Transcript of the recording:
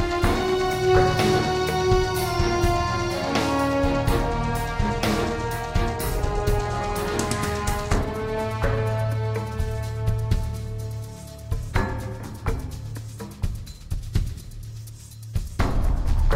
(no speech)